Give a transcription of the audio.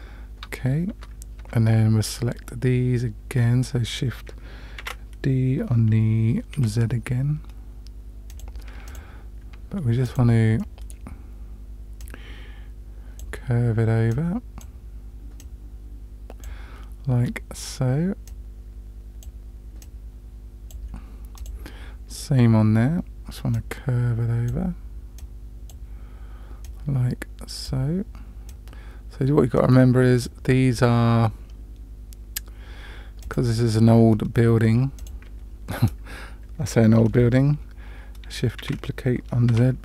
Okay, and then we'll select these again, so Shift D on the Z again, but we just want to curve it over like so. Same on there, just want to curve it over like so. So what you've got to remember is these are, because this is an old building, I say an old building, Shift duplicate on the Z,